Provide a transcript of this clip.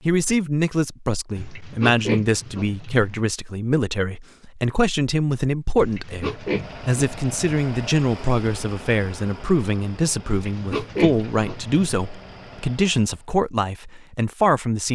He received Nicholas brusquely, imagining this to be characteristically military, and questioned him with an important air, as if considering the general progress of affairs and approving and disapproving with full right to do so, conditions of court life, and far from the scene